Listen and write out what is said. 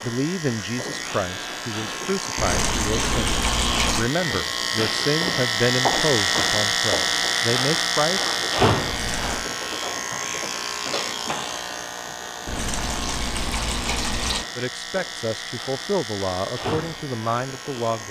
Believe in Jesus Christ, who was crucified for your sins. Remember, your sins have been imposed upon Christ. They make Christ but expects us to fulfill the law according to the mind of the lawgiver.